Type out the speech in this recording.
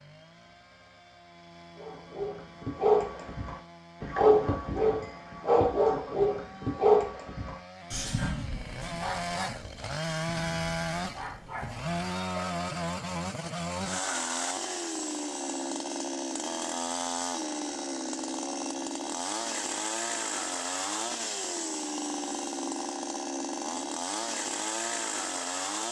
(no speech)